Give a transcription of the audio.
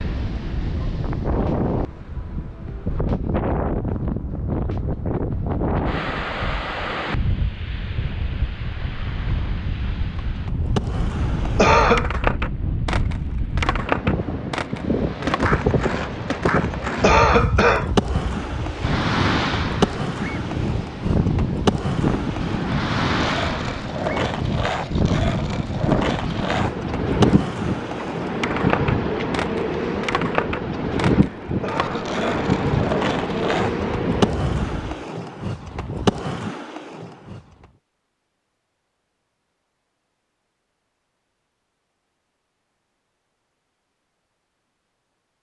(no speech)